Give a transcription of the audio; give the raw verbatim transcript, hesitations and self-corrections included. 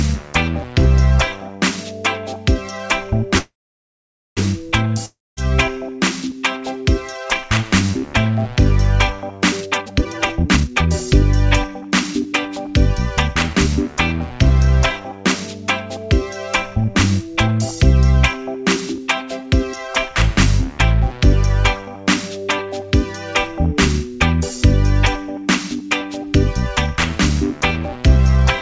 (no speech)